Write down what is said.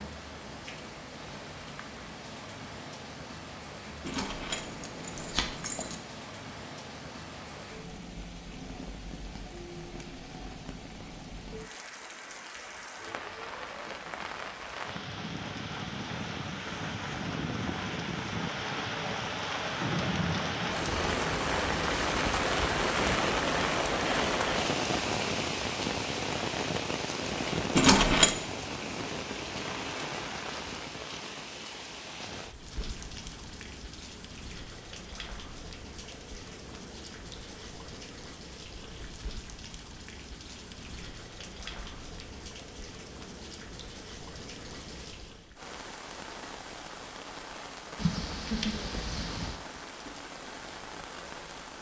(no speech)